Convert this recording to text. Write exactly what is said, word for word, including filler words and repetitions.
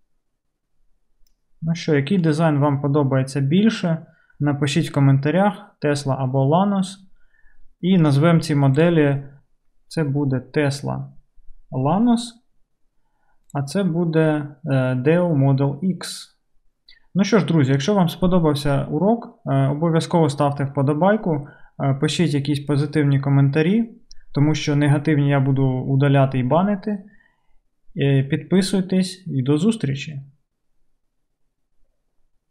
Ну що, який дизайн вам подобається більше? Напишіть в коментарях Tesla або Lanos. І назвемо ці моделі, це буде Tesla Lanos, а це буде Deo Model X. Ну що ж, друзі, якщо вам сподобався урок, обов'язково ставте вподобайку, пишіть якісь позитивні коментарі, тому що негативні я буду удаляти і банити. Підписуйтесь і до зустрічі!